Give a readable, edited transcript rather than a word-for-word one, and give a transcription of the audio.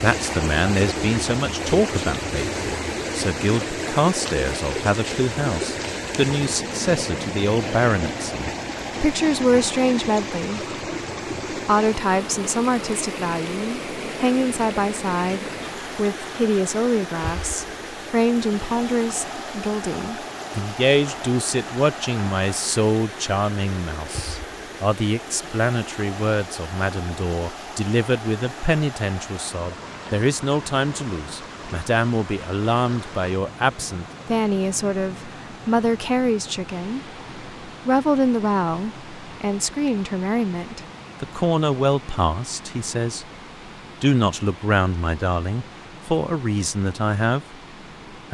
That's the man there's been so much talk about lately, Sir Guild Carstairs of Hathercleugh House, the new successor to the old baronetcy. Pictures were a strange medley. Autotypes of some artistic value, hanging side by side with hideous oleographs, framed in ponderous gilding. Engaged do sit watching my so charming mouse, are the explanatory words of Madame Dor, delivered with a penitential sob. There is no time to lose. Madame will be alarmed by your absence. Fanny, a sort of Mother Carey's chicken, revelled in the row and screamed her merriment. The corner well past, he says. Do not look round, my darling, for a reason that I have.